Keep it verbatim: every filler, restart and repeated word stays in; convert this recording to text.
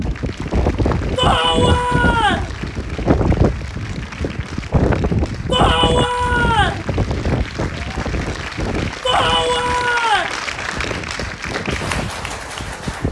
Boa! Boa! Boa!